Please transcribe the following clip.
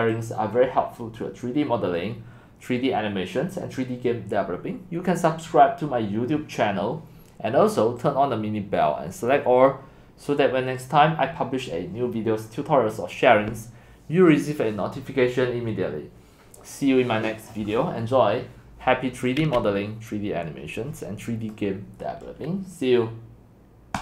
Bearings are very helpful to 3D modeling, 3D animations, and 3D game developing. You can subscribe to my YouTube channel and also turn on the mini bell and select all so that when next time I publish a new videos, tutorials, or sharings, you receive a notification immediately. See you in my next video. Enjoy! Happy 3D modeling, 3D animations, and 3D game developing. See you!